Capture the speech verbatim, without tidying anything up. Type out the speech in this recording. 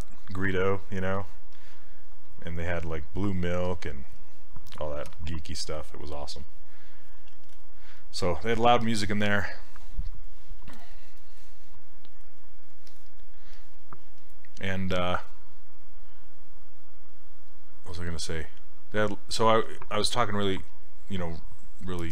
Greedo, you know, and they had like blue milk and all that geeky stuff. It was awesome. So they had loud music in there. And uh, what was I gonna say? They had, so I I was talking really, you know, really